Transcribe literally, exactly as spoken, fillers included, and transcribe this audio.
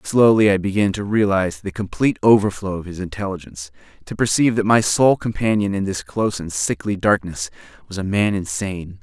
Slowly I began to realize the complete overflow of his intelligence, to perceive that my sole companion in this close and sickly darkness was a man insane.